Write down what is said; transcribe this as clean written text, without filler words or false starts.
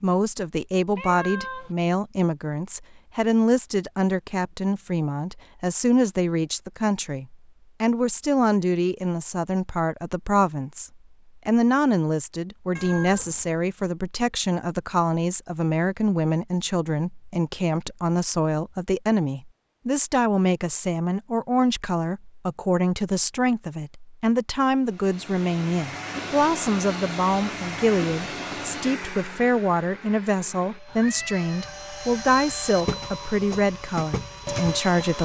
Most of the able-bodied male immigrants had enlisted under Captain Fremont as soon as they reached the country, and were still on duty in the southern part of the province, and the non-enlisted were deemed necessary for the protection of the colonies of American women and children encamped on the soil of the enemy. This dye will make a salmon or orange color according to the strength of it and the time the goods remain in. The blossoms of the balm of Gilead, steeped with fair water in a vessel, then strained, will dye silk a pretty red color. In charge of the